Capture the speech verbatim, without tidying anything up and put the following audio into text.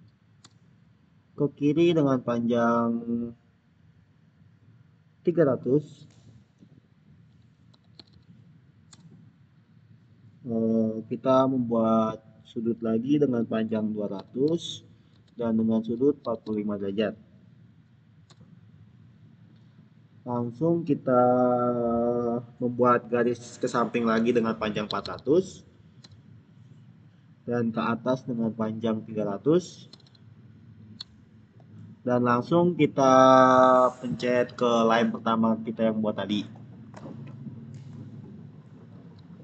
ke kiri dengan panjang tiga ratus. Eh, kita membuat sudut lagi dengan panjang dua ratus dan dengan sudut empat puluh lima derajat. Langsung kita membuat garis ke samping lagi dengan panjang empat ratus dan ke atas dengan panjang tiga ratus, dan langsung kita pencet ke line pertama kita yang buat tadi.